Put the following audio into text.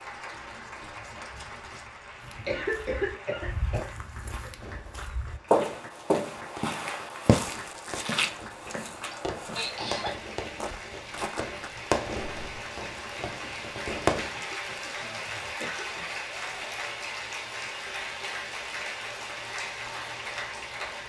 (no speech)